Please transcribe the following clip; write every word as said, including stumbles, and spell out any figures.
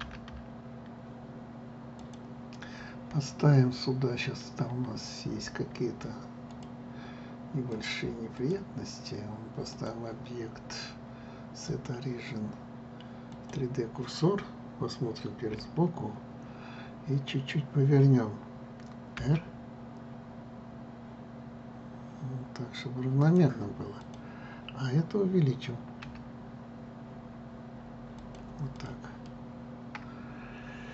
Поставим сюда, сейчас там у нас есть какие-то небольшие неприятности. Поставим объект set origin три дэ курсор, посмотрим теперь сбоку и чуть-чуть повернем R, так чтобы равномерно было. А это увеличим. Вот так.